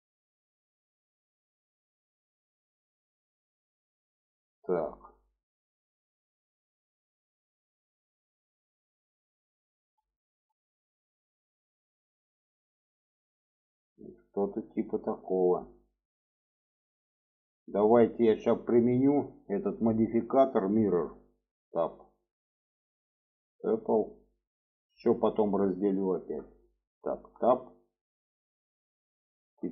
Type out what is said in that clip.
Так. Что-то типа такого. Давайте я сейчас применю этот модификатор Mirror Tab Apple. Все потом разделю опять. Так, Tab.